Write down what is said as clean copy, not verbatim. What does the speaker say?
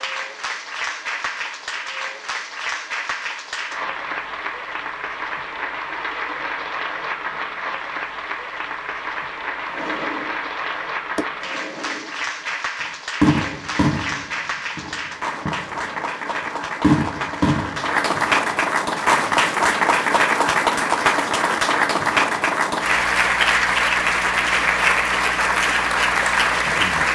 (no speech)